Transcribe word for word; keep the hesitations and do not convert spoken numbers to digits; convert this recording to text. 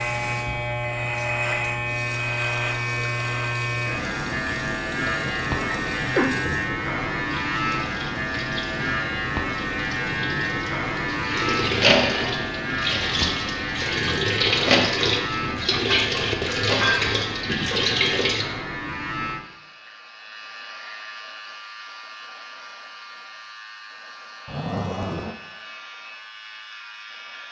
(no speech)